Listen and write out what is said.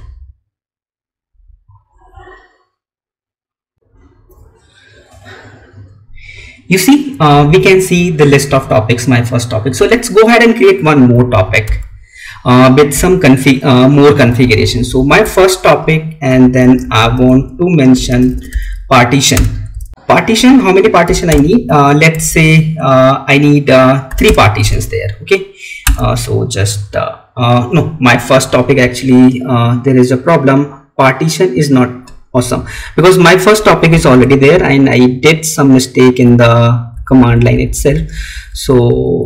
You see, we can see the list of topics, my first topic. So let's go ahead and create one more topic with some more configuration. So my first topic, and then I want to mention partition. Partition, how many partition I need? Let's say I need 3 partitions there. Okay, so just no, my first topic actually there is a problem. Partition is not awesome because my first topic is already there and I did some mistake in the command line itself. So